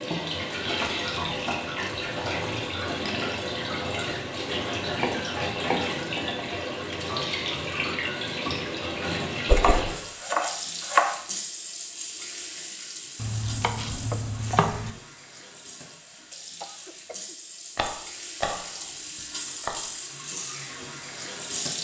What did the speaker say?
(no speech)